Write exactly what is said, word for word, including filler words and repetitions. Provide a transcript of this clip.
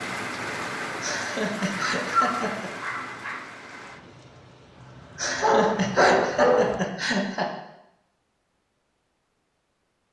(no speech)